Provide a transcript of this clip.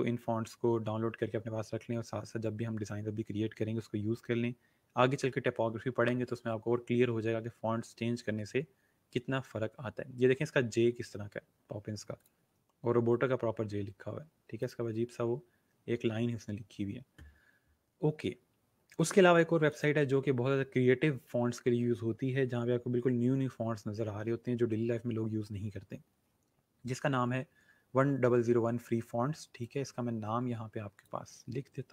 तो इन फ़ॉन्ट्स को डाउनलोड करके अपने पास रख लें और साथ साथ जब भी हम डिज़ाइन जब भी क्रिएट करेंगे उसको यूज़ कर लें। आगे चल के टाइपोग्राफी पढ़ेंगे तो उसमें आपको और क्लियर हो जाएगा कि फ़ॉन्ट्स चेंज करने से कितना फ़र्क आता है। ये देखें इसका जे किस तरह का है पॉपिंस का, और रोबोटा का प्रॉपर जे लिखा हुआ है, ठीक है। इसका अजीब सा वो एक लाइन ही उसने लिखी हुई है। ओके, उसके अलावा एक और वेबसाइट है जो कि बहुत ज़्यादा क्रिएटिव फ़ॉन्ट्स के लिए यूज़ होती है, जहाँ पे आपको बिल्कुल न्यू फ़ॉन्ट्स नज़र आ रहे होते हैं जो डेली लाइफ में लोग यूज़ नहीं करते, जिसका नाम है 1001 फ्री फ़ॉन्ट्स, ठीक है। इसका मैं नाम यहाँ पे आपके पास लिख देता हूँ।